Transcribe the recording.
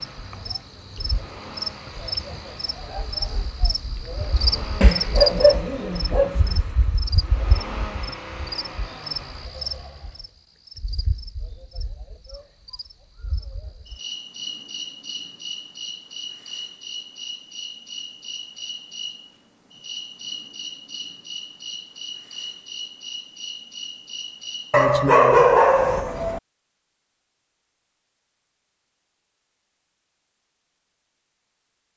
Much more.